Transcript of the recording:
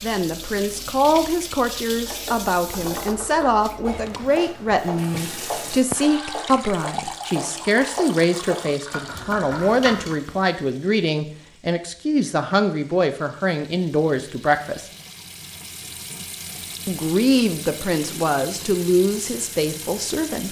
Then the prince called his courtiers about him and set off with a great retinue to seek a bride. She scarcely raised her face to the colonel more than to reply to his greeting and excuse the hungry boy for hurrying indoors to breakfast. Grieved the prince was to lose his faithful servant,